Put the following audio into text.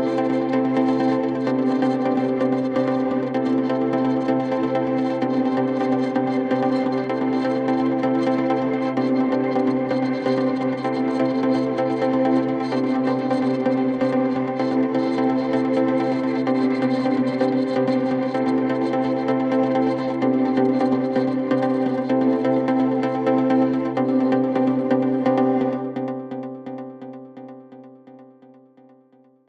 (no speech)